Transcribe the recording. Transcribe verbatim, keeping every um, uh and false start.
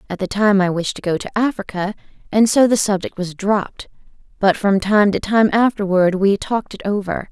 At the time I wished to go to Africa, and so the subject was dropped. But from time to time afterward we talked it over.